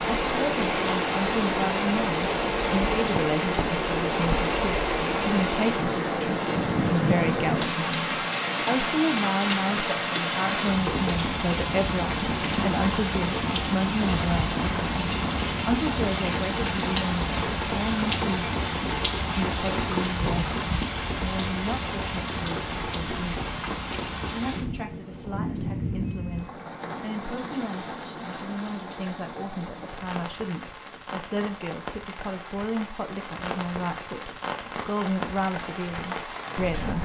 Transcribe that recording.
This presence was, I think, rather annoying, and his eager relationship with her led me to kiss, to imitate his kissing, in a very gallant manner. I was still admiring my reflection without turning to me, so that every one, and Uncle Billy, was smoking in the verandah. Uncle Giorgio waited within the fan window in the Pozzolini veranda, and was in not good temper towards me. He had contracted a slight attack of influenza, and imposed me on the kitchen by doing one of the things I oughtn't at the time I shouldn't. A servant girl tipped a pot of boiling hot liquor over my right foot, scalding it rather severely. Red